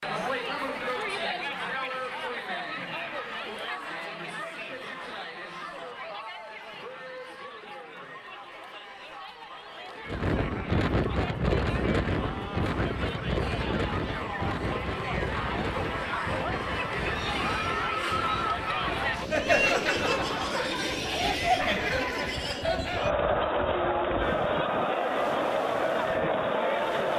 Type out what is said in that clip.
(no speech)